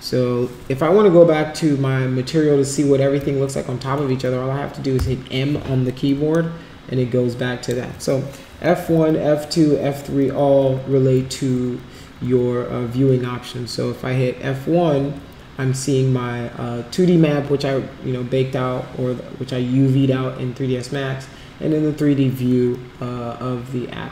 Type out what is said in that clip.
So if I want to go back to my material to see what everything looks like on top of each other, all I have to do is hit M on the keyboard and it goes back to that. So F1, F2, F3 all relate to your viewing options. So if I hit F1, I'm seeing my 2D map, which I baked out, or which I UV'd out in 3ds Max, and then the 3D view of the app.